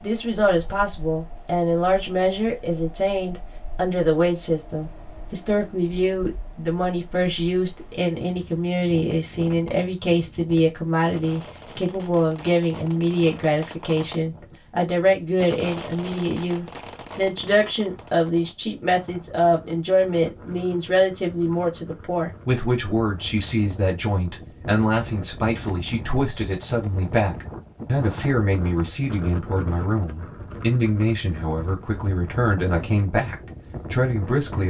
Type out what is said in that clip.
This result is possible, and in large measure is attained, under the wage system. Historically viewed, the money first used in any community is seen in every case to be a commodity capable of giving immediate gratification, a direct good in immediate use. The introduction of these cheap methods of enjoyment means relatively more to the poor. With which words she seized that joint, and laughing spitefully she twisted it suddenly back. That of fear made me recede again toward my room. Indignation, however, quickly returned, and I came back, treading briskly